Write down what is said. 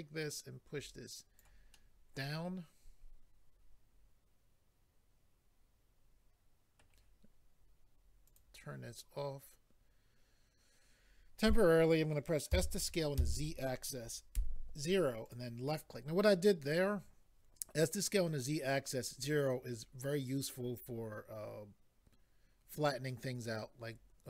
take this and push this down. Turn this off. Temporarily, I'm going to press S to scale on the Z axis 0 and then left click. Now what I did there, S to scale on the Z axis 0 is very useful for flattening things out, like